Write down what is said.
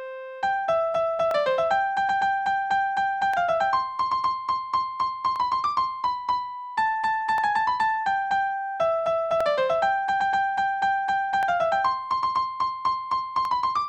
(no speech)